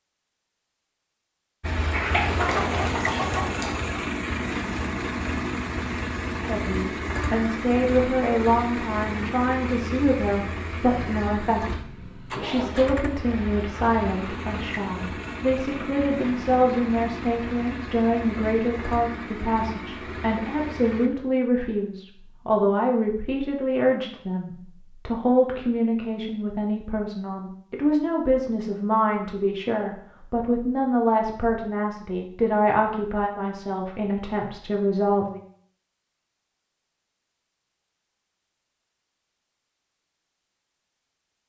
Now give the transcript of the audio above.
said he, and stayed with her a long time, trying to soothe her, but to no effect. She still continued silent and shy. They secluded themselves in their staterooms during the greater part of the passage, and absolutely refused, although I repeatedly urged them, to hold communication with any person on board. It was no business of mine, to be sure, but with none the less pertinacity did I occupy myself in attempts to resolve the